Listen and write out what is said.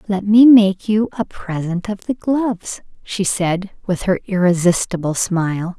"Let me make you a present of the gloves," she said, with her irresistible smile.